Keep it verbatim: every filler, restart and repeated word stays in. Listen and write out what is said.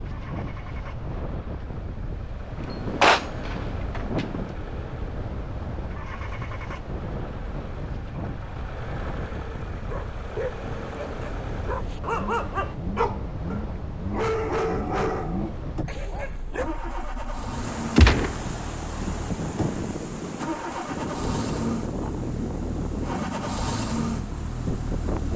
(no speech)